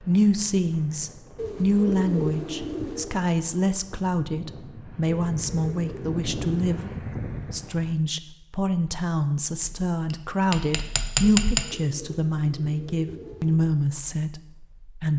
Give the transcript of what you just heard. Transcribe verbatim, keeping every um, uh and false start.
New scenes, new language, skies less clouded, may once more wake the wish to live. Strange, foreign towns astir and crowded, new pictures to the mind may give, in murmurs said, and